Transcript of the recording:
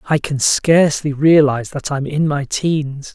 I can scarcely realize that I'm in my teens.